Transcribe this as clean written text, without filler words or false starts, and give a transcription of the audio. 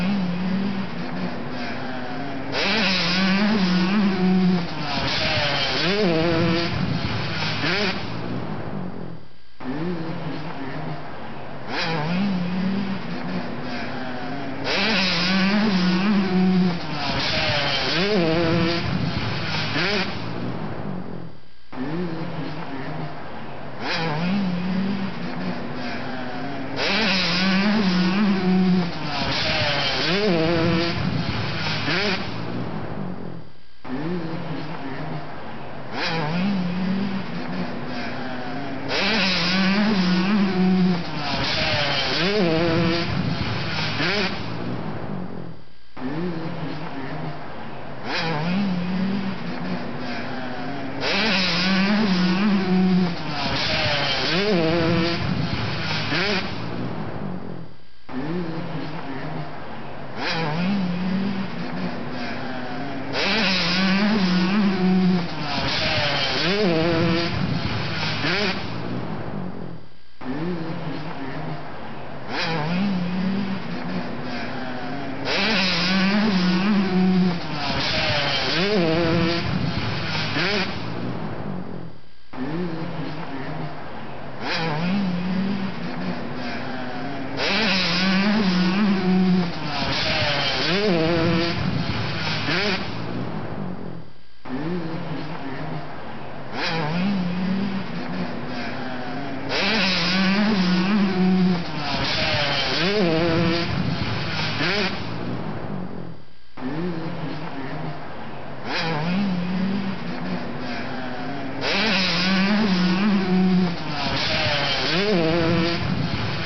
(no speech)